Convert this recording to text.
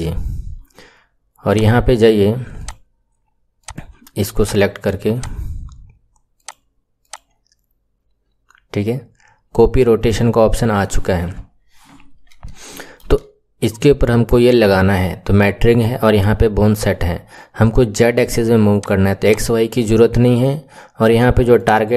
और यहाँ पे जाइए, इसको सेलेक्ट करके, ठीक है, कॉपी रोटेशन का ऑप्शन आ चुका है। तो इसके ऊपर हमको ये लगाना है, तो मैट्रिक है और यहाँ पे बोन सेट है, हमको जेड एक्सिस में मूव करना है, तो एक्स वाई की ज़रूरत नहीं है। और यहाँ पे जो टारगेट